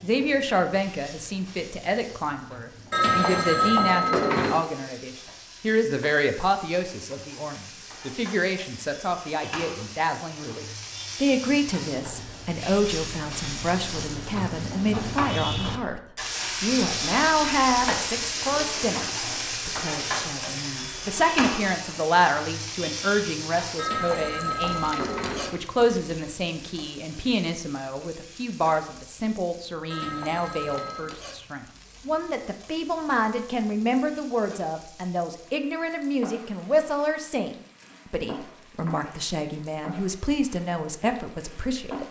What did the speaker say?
Xavier Scharwenka has seen fit to edit Kleinberg and gives a D-natural to the Augener edition. Here is the very apotheosis of the ornament. The figuration sets off the idea in dazzling relief. They agreed to this, and Ojo found some brushwood in the cabin and made a fire on the hearth. "You have now had a 6-course dinner," declared Chazanel. The second appearance of the latter leads to an urging restless coda in A minor, which closes in the same key and pianissimo with a few bars of the simple, serene, now veiled first string. "One that the feeble-minded can remember the words of, and those ignorant of music can whistle or sing." "But," remarked the Shaggy Man, who was pleased to know his effort was appreciated,